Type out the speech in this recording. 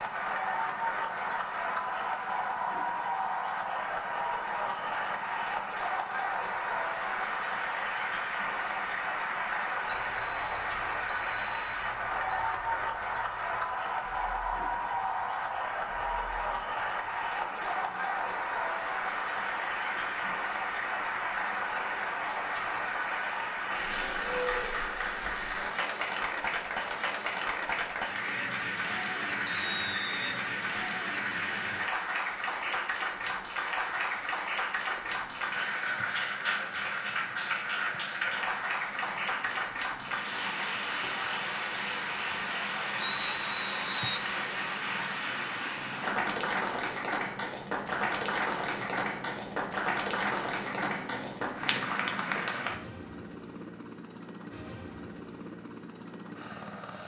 (no speech)